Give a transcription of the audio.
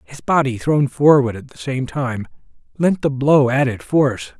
his body thrown forward at the same time, lent the blow added force.